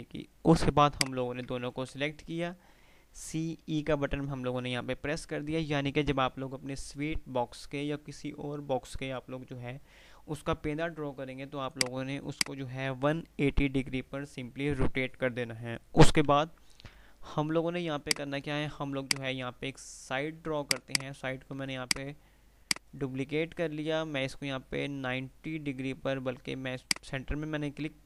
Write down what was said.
की। उसके बाद हम लोगों ने दोनों को सिलेक्ट किया, CE का बटन हम लोगों ने यहाँ पे प्रेस कर दिया। यानी कि जब आप लोग अपने स्वीट बॉक्स के या किसी और बॉक्स के आप लोग जो है उसका पेंदा ड्रॉ करेंगे तो आप लोगों ने उसको जो है 180 डिग्री पर सिंपली रोटेट कर देना है। उसके बाद हम लोगों ने यहाँ पे करना क्या है, हम लोग जो है यहाँ पे एक साइड ड्रॉ करते हैं। साइड को मैंने यहाँ पे डुप्लीकेट कर लिया, मैं इसको यहाँ पे 90 डिग्री पर, बल्कि मैं सेंटर में मैंने क्लिक